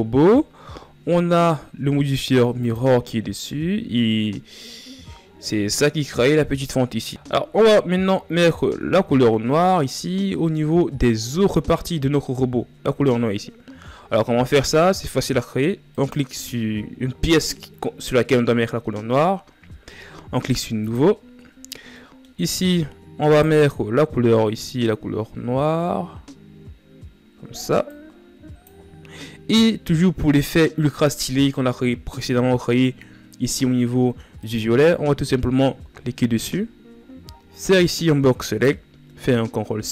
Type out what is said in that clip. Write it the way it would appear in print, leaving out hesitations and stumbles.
robot. On a le modifier mirror qui est dessus et c'est ça qui crée la petite fente ici. Alors on va maintenant mettre la couleur noire ici au niveau des autres parties de notre robot. La couleur noire ici. Alors comment faire ça? C'est facile à créer. On clique sur une pièce sur laquelle on doit mettre la couleur noire. On clique sur nouveau. Ici on va mettre la couleur ici, la couleur noire. Comme ça. Et toujours pour l'effet ultra stylé qu'on a précédemment créé ici au niveau du violet, on va tout simplement cliquer dessus. C'est ici en box select, faire un CTRL